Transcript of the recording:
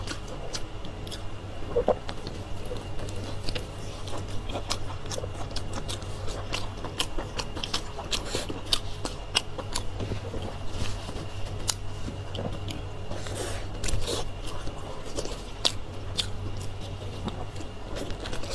(no speech)